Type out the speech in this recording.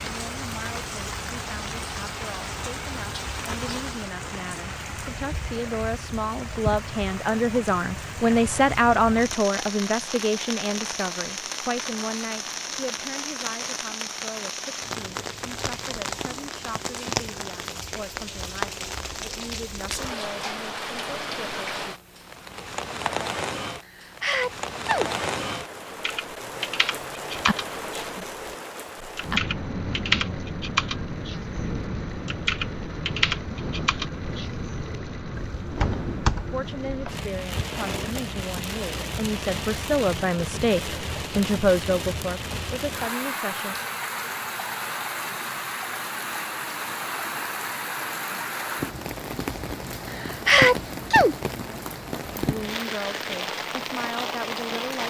Many milestones to be found is, after all, safe enough and an easy enough matter. He tucked Theodora's small, gloved hand under his arm when they set out on their tour of investigation and discovery. Twice in one night, he had turned his eyes upon this girl at 16 and suffered a sudden shock of enthusiasm, or something like it. It needed nothing more than a simple slipper. Fortune and experience come into one year, and you said Priscilla by mistake, interposed Oglethorpe, with a sudden recession. The blooming girl's face, a smile that was a little like